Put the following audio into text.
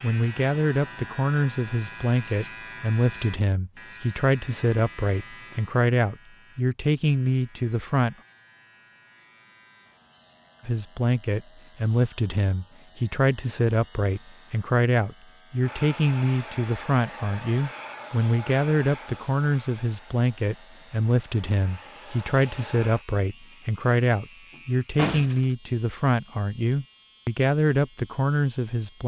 When we gathered up the corners of his blanket and lifted him, he tried to sit upright and cried out, "You're taking me to the front." His blanket and lifted him, he tried to sit upright and cried out, "You're taking me to the front, aren't you?" When we gathered up the corners of his blanket and lifted him, he tried to sit upright and cried out, "You're taking me to the front, aren't you?" We gathered up the corners of his blanket